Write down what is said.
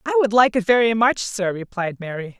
"I would like it very much, sir," replied Mary.